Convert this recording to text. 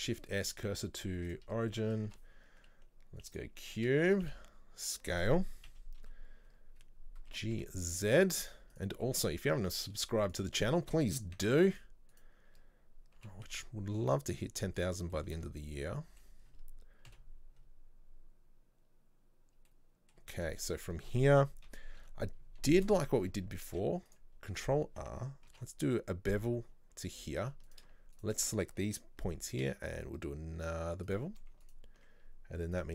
Shift S cursor to origin. Let's go cube, scale, GZ. And also, if you haven't subscribed to the channel, please do. Which would love to hit 10,000 by the end of the year. Okay, so from here, I did like what we did before. Control R. Let's do a bevel to here. Let's select these points here and we'll do another bevel. And then that means